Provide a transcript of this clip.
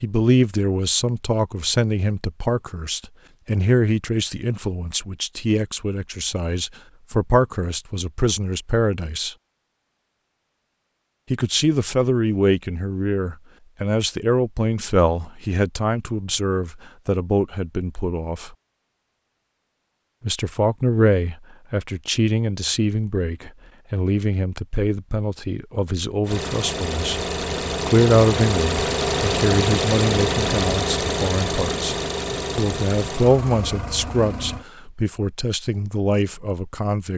He believed there was some talk of sending him to Parkhurst, and here he traced the influence which T. X. would exercise, for Parkhurst was a prisoner's paradise. He could see the feathery wake in her rear, and as the aeroplane fell, he had time to observe that a boat had been put off. Mr. Falkner Wraye, after cheating and deceiving Brake, and leaving him to pay the penalty of his over-trustfulness, cleared out of England and carried his money-making talents to foreign parts, who were to have 12 months at the Scruts before testing the life of a convict